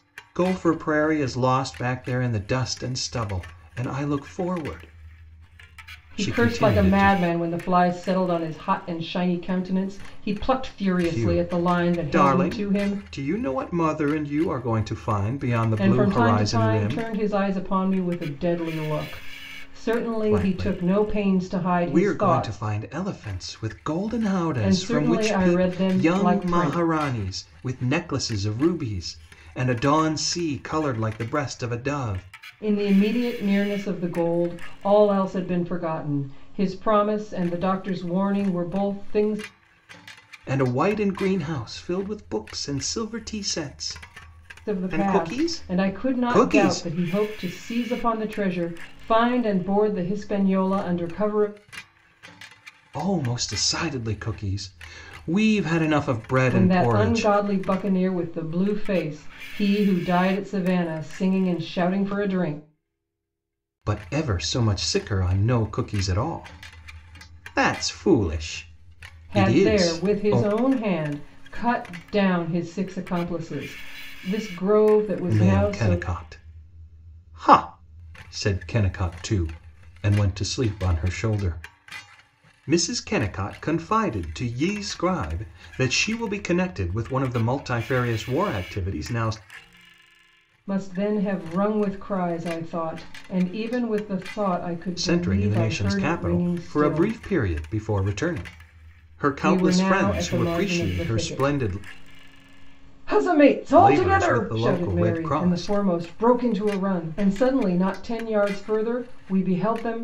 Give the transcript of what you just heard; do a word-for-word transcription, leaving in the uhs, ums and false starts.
Gopher Prairie is lost back there in the dust and stubble, and I look forward. He she cursed like a madman when the flies settled on his hot and shiny countenance. He plucked furiously Phew. at the line that held him to him. Do you know what Mother and you are going to find beyond the and blue horizon rim? And from time to time turned his eyes upon me with a deadly look. Certainly Rightly. he took no pains to hide We're his thoughts. We're going to find elephants with golden howdahs from which I read them young like Maharanis with necklaces of rubies, and a dawn sea colored like the breast of a dove. In the immediate nearness of the gold, all else had been forgotten. His promise and the doctor's warning were both things. And a white and green house filled with books and silver tea sets. Of the and past, cookies? And I could not cookies. doubt that he hoped to seize upon the treasure, find and board the Hispaniola under cover of... Oh, most decidedly cookies. We've had enough of bread when and that porridge. That ungodly buccaneer with the blue face, he who died at Savannah, singing and shouting for a drink. But ever so much sicker on no cookies at all. That's foolish. Had it is. there, with his oh. own hand, cut down his six accomplices. This grove that was now Kennicott. So... Ha! said Kennicott too, and went to sleep on her shoulder. Missus Kennicott confided to Ye Scribe that she will be connected with one of the multifarious war activities now. Must then have rung with cries, I thought, and even with the thought I could centering in the nation's capital for a brief period before returning. Her countless friends who appreciated her splendid Huzzah, mates, all together! shouted Mary, and the foremost broke into a run, and suddenly, not ten yards further, we beheld them